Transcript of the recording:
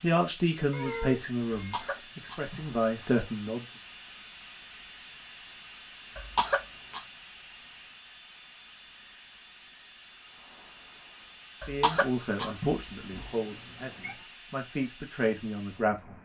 The Archdeacon was pacing the room, expressing by certain nods being also unfortunately falls from heaven. My feet betrayed me on the gravel.